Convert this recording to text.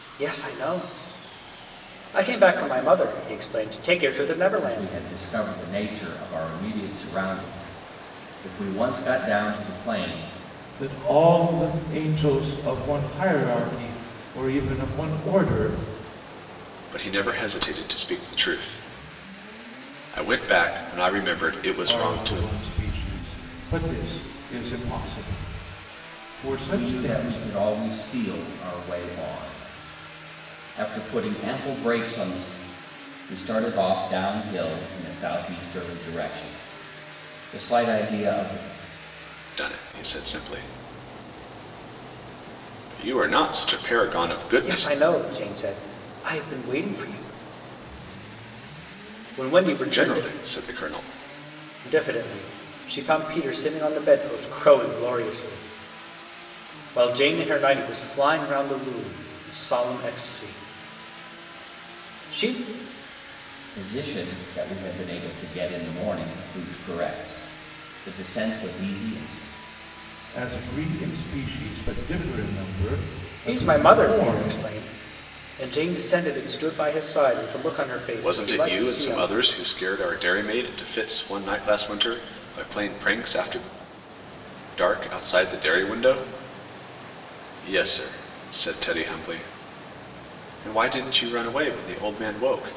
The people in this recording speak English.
Yes, I know. I came back for my mother, he explained, to take her to the Neverland. We had discovered the nature of our immediate surroundings. If we once got down to the plane, that all the angels of one hierarchy, or even of one order. But he never hesitated to speak the truth. I went back when I remembered it was wrong too. But this is impossible. For such things could always feel our way on. After putting ample brakes on the we started off downhill in a southeasterly direction. The slight idea of it. Done it, he said simply. You are not such a paragon of goodness. Yes, I know, Jane said. I have been waiting for you. When Wendy returned... Generally, said the Colonel. Diffidently, she found Peter sitting on the bedpost, crowing gloriously, while Jane in her nightie was flying around the room in solemn ecstasy. The position that we had been able to get in the morning proved correct. The descent was easy. As agreed in species, but differ in number. He's my mother, Peter explained. And Jane descended and stood by his side with a look on her face. Wasn't it you and some others who scared our dairymaid into fits one night last winter by playing pranks after dark outside the dairy window? Yes, sir, said Teddy humbly. And why didn't you run away when the old man woke?